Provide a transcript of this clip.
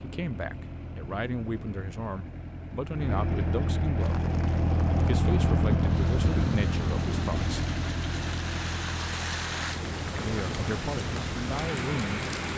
He came back, a riding whip under his arm, buttoning up with dogskin glove. His face reflected the resolute nature of his thoughts. "We are under policy, and I lean